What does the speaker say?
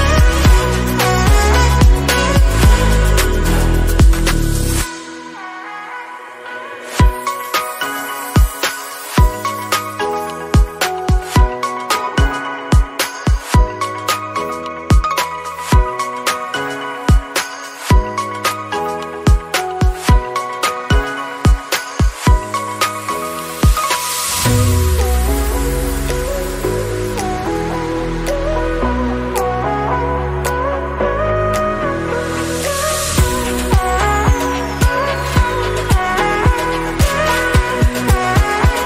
(no speech)